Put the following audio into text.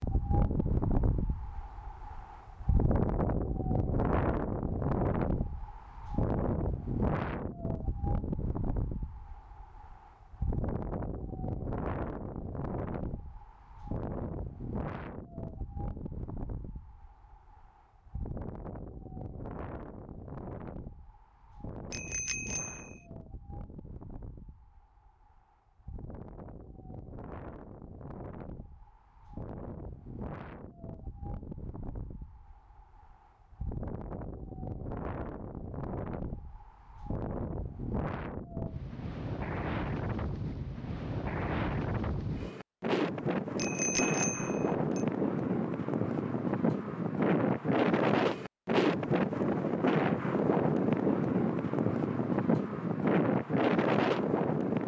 (no speech)